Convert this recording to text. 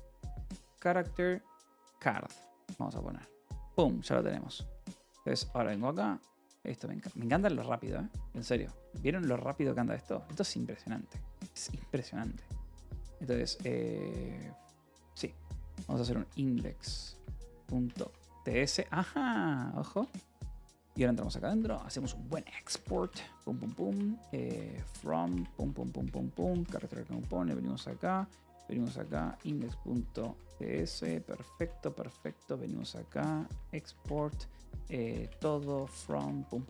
character card. Vamos a poner. ¡Pum! Ya lo tenemos. Entonces ahora vengo acá. Esto me encanta lo rápido, ¿eh? En serio. ¿Vieron lo rápido que anda esto? Esto es impresionante. Es impresionante. Entonces, sí. Vamos a hacer un index.ts. ¡Ajá! Ojo. Y ahora entramos acá adentro. Hacemos un buen export. Pum, pum, pum. From. Pum, pum, pum, pum, pum. Character component. Venimos acá. Venimos acá. Index.ts. Perfecto, perfecto. Venimos acá. Export. Todo from. Pum,